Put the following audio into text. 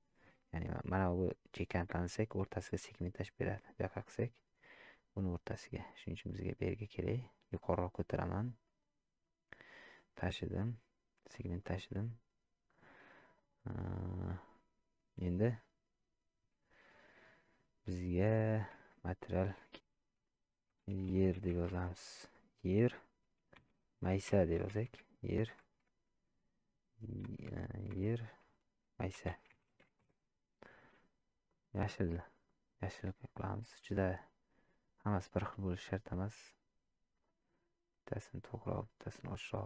Ya'ni mana bu chekani tanlasak, o'rtasiga segmentaj beradi. Bu yoqqa qilsak, buni o'rtasiga. Shuning uchun bizga bu yerga kerak. Yuqoriroq ko'taraman. Tashidim. Segment tashidim. Endi bizga material yer deb yozamiz. Yer maysa deb yozsak. Yer maysa. Yashil qilamiz. Juda hammasi bir xil bo'lishi shart emas. Bittasini to'g'riroq, bittasini ochroq.